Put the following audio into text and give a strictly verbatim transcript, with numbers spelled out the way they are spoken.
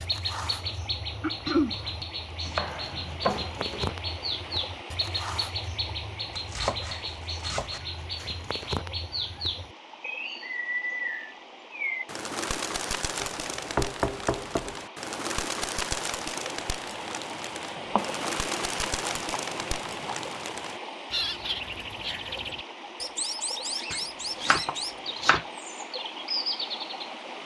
(no speech)